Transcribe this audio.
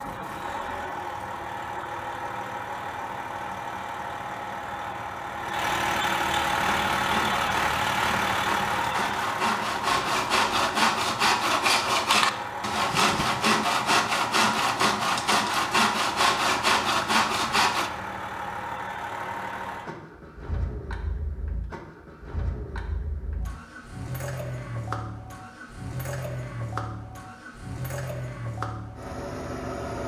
(no speech)